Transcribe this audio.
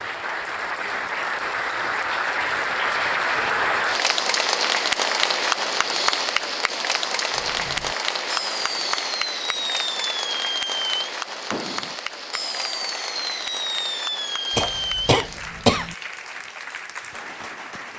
(no speech)